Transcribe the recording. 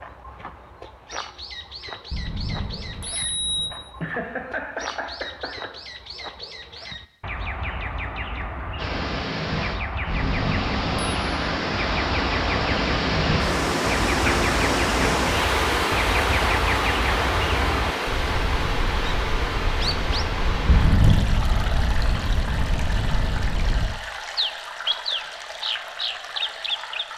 (no speech)